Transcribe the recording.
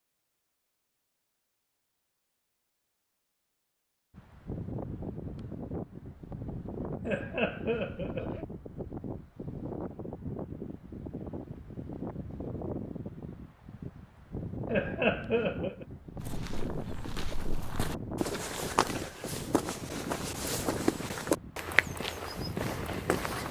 (no speech)